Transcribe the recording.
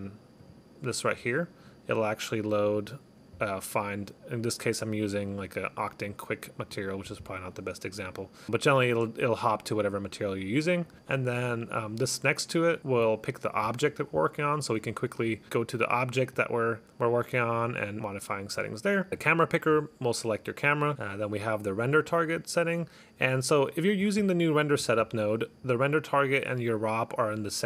this right here, it'll actually load, find, in this case I'm using like an Octane quick material, which is probably not the best example, but generally it'll hop to whatever material you're using, and then this next to it will pick the object that we're working on, so we can quickly go to the object that we're working on and modifying settings there. The camera picker will select your camera. Then we have the render target setting, and so if you're using the new render setup node, the render target and your ROP are in the